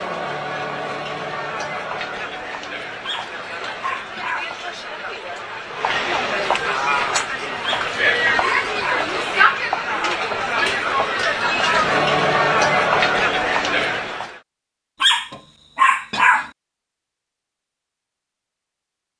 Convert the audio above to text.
(no speech)